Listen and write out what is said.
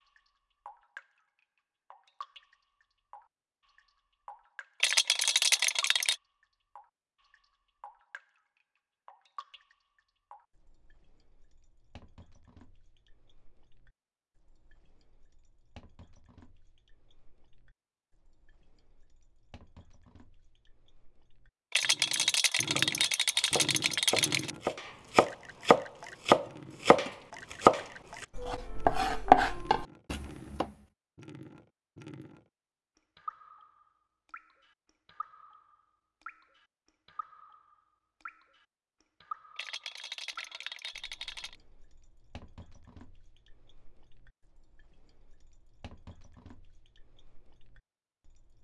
(no speech)